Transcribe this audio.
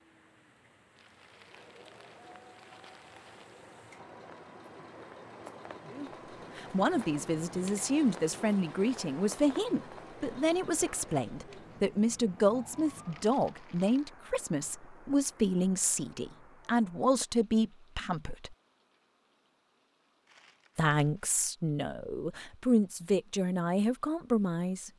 One of these visitors assumed this friendly greeting was for him, but then it was explained that Mr. Goldsmith's dog, named Christmas, was feeling seedy and was to be pampered. Thanks, no. Prince Victor and I have compromised.